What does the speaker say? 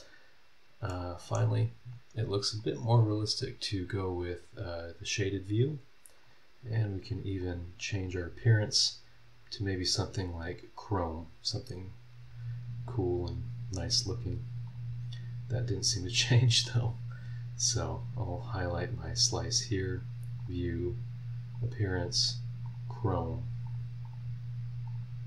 Finally, it looks a bit more realistic to go with the shaded view, and we can even change our appearance to maybe something like chrome, something cool and nice looking. That didn't seem to change though, so I'll highlight my slice here, view, appearance, chrome.